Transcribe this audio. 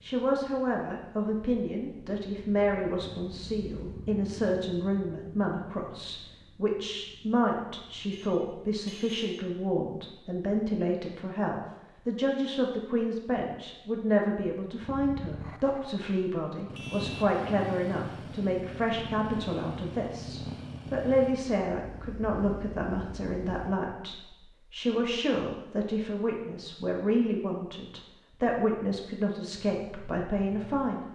She was, however, of opinion that if Mary was concealed in a certain room at Manor Cross, which might, she thought, be sufficiently warmed and ventilated for health, the judges of the Queen's Bench would never be able to find her. Dr. Fleabody was quite clever enough to make fresh capital out of this, but Lady Sarah could not look at that matter in that light. She was sure that if a witness were really wanted, that witness could not escape by paying a fine.